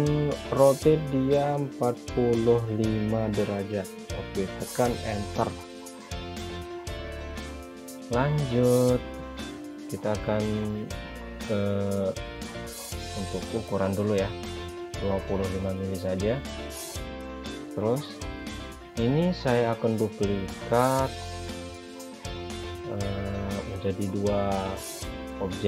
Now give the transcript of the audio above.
rotate dia 45 derajat. Oke, tekan enter. Lanjut, kita akan ke untuk ukuran dulu ya, 25 mili saja. Terus ini saya akan duplikat menjadi 2 objek.